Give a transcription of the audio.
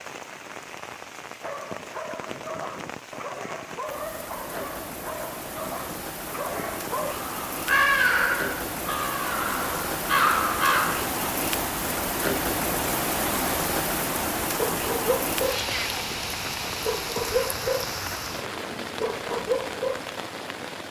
(no speech)